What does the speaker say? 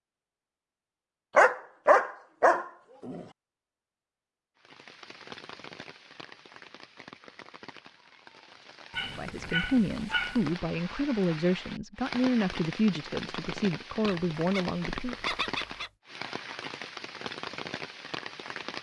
By his companions, who, by incredible exertions, got near enough to the fugitives to perceive that Cora was borne along between them.